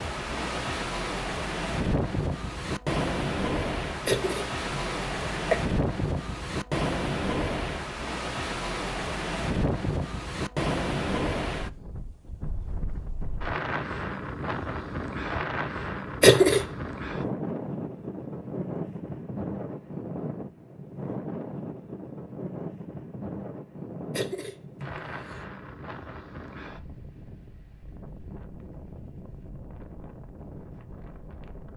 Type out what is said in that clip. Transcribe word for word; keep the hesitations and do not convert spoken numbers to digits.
(no speech)